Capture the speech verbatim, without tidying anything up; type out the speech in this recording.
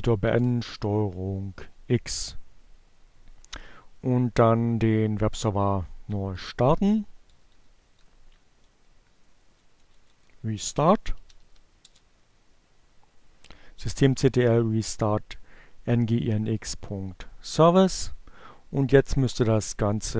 unter Beenden Steuerung X und dann den Webserver neu starten. Restart. Systemctl Restart N G I N X Punkt Service und jetzt müsste das Ganze